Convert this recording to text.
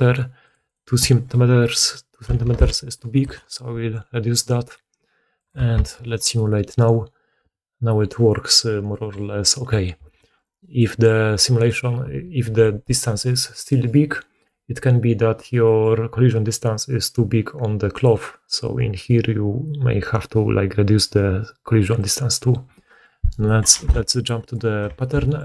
2 centimeters is too big, so I will reduce that. And let's simulate now. Now it works more or less okay. If the distance is still big, it can be that your collision distance is too big on the cloth. So in here you may have to like reduce the collision distance too. Let's jump to the pattern